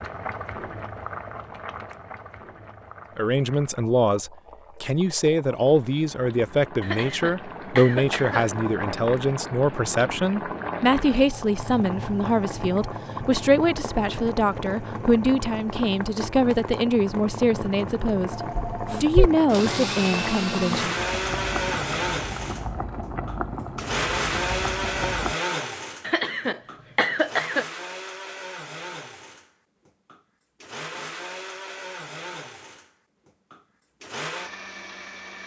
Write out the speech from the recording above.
arrangements, and laws, can you say that all these are the effect of nature, though nature has neither intelligence nor perception? Matthew, hastily summoned from the harvest field, was straightway dispatched for the doctor, who in due time came to discover that the injury was more serious than they had supposed. "Do you know," said Anne confidentially,